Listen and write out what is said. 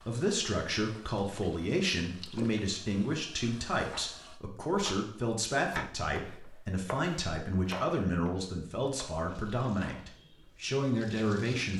Of this structure, called foliation, we may distinguish two types, a coarser feldspathic type and a fine type in which other minerals than feldspar predominate. Showing their derivation